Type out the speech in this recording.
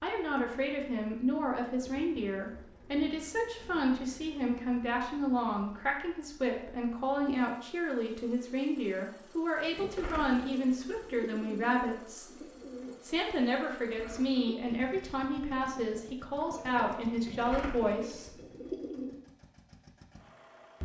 I am not afraid of him nor of his reindeer, and it is such fun to see him come dashing along, cracking his whip and calling out cheerily to his reindeer, who are able to run even swifter than we rabbits. Santa never forgets me, and every time he passes he calls out in his jolly voice,